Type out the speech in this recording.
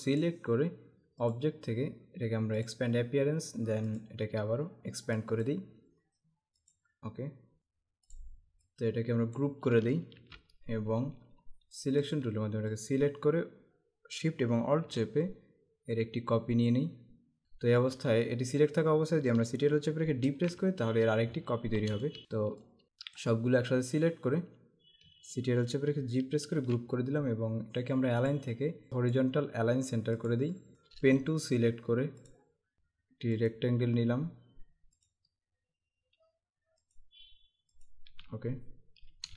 select করে object থেকে এটাকে আমরা এক্সপ্যান্ড অ্যাপিয়ারেন্স দেন এটাকে আবারও এক্সপ্যান্ড করে দিই ওকে তো এটাকে আমরা গ্রুপ করে দিই এবং সিলেকশন টুলের মাধ্যমে এটাকে সিলেক্ট করে শিফট এবং অল্ট চেপে এর একটি কপি নিয়ে নিই তো এই অবস্থায় এটি সিলেক্ট থাকা অবস্থায় যদি আমরা সিটিএল চেপে রেখে ডিপ্রেস করি তাহলে এর আরেকটি কপি তৈরি হবে তো সবগুলো একসাথে সিলেক্ট করে সিটিএল চেপে রেখে জি প্রেস করে গ্রুপ করে দিলাম এবং এটাকে আমরা অ্যালাইন থেকে হরিজন্টাল অ্যালাইন সেন্টার করে দিই পেন টুল সিলেক্ট করে একটি রেক্ট্যাঙ্গেল নিলাম ওকে